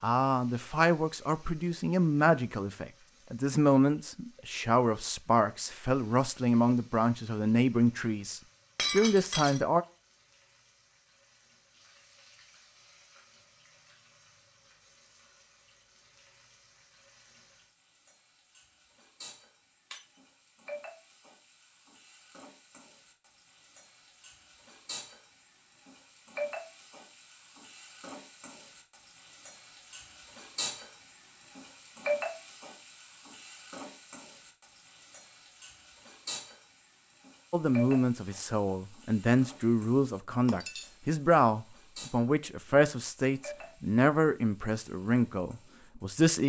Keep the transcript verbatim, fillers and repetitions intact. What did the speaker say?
Ah, the fireworks are producing a magical effect. At this moment a shower of sparks fell rustling among the branches of the neighboring trees. During this time the art all the movements of his soul, and thence drew rules of conduct. His brow, upon which affairs of state never impressed a wrinkle, was this